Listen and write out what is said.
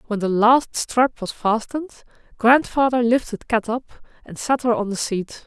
When the last strap was fastened, Grandfather lifted Cat up and sat her on the seat.